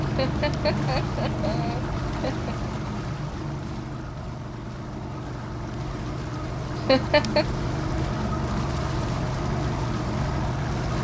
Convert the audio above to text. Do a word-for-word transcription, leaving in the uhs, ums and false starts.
(no speech)